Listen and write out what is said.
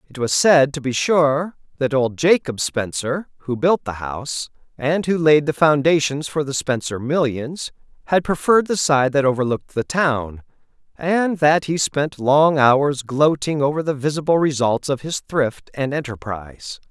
It was said, to be sure, that old Jacob Spencer, who built the house, and who laid the foundations for the Spencer millions, had preferred the side that overlooked the town, and that he spent long hours gloating over the visible results of his thrift and enterprise.